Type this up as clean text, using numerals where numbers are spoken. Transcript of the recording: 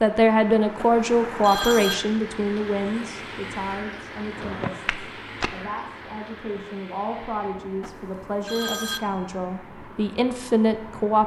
that there had been a cordial cooperation between the winds, the tides, and the tempests, a vast agitation of all prodigies for the pleasure of a scoundrel, the infinite cooperation